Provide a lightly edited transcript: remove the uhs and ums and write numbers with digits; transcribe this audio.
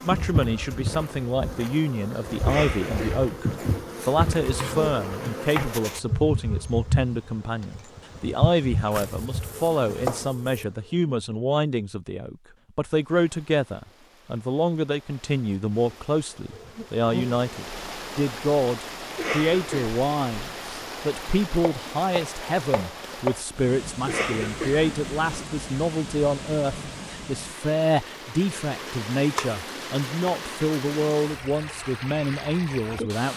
Matrimony should be something like the union of the ivy and the oak. The latter is firm and capable of supporting its more tender companion. The ivy, however, must follow in some measure the humours and windings of the oak, but they grow together, and the longer they continue, the more closely they are united. Did God, creator wise, that peopled highest heaven with spirits masculine, create at last this novelty on earth, this fair defect of nature, and not fill the world at once with men and angels without